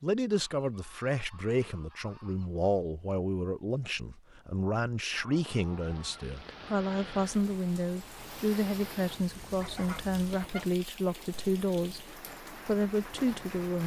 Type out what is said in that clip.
Liddy discovered the fresh break in the trunk room wall while we were at luncheon and ran shrieking downstairs. While I fastened the window, drew the heavy curtains across and turned rapidly to lock the 2 doors, for there were 2 to the room.